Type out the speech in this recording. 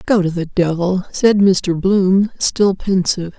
"Go to the devil," said Mr. Bloom, still pensive.